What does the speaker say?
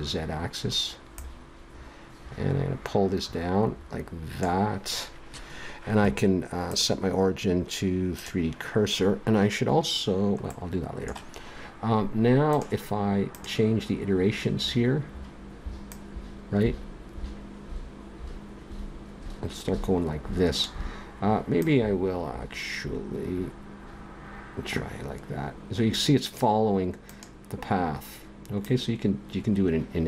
Z-axis. And I'm going to pull this down like that. And I can set my origin to 3D cursor. And I should also, well, I'll do that later. Now, if I change the iterations here, right? Let's start going like this. Maybe I will actually try it like that. So you see it's following the path. Okay, so you can do it in